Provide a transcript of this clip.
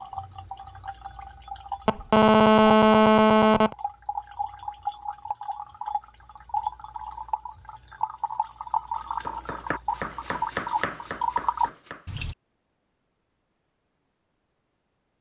(no speech)